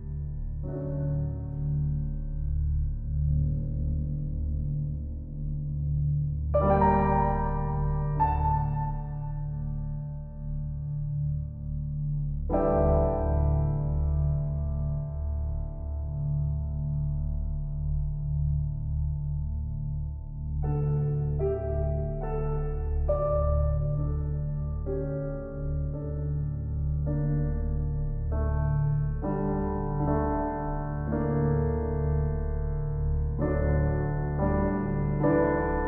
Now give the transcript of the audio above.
(no speech)